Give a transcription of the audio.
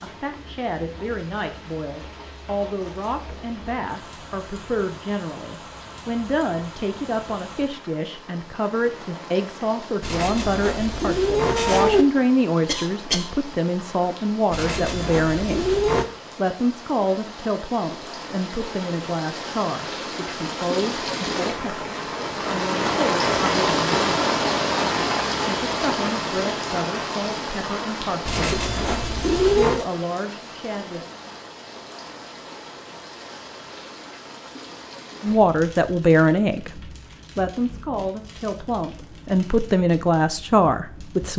Fat shad is very nice boiled, although rock and bass are preferred generally. When done, take it up on a fish dish, and cover it with egg sauce or drawn butter and parsley. Wash and drain the oysters, and put them in salt and water that will bear an egg. Let them scald till plump, and put them in a glass jar, which compose of whole peppers, and when cold, cover them with ice. Make a stuffing of bread, butter, salt, pepper, and parsley. Fill a large shad with water that will bear an egg. Let them scald till plump, and put them in a glass jar with some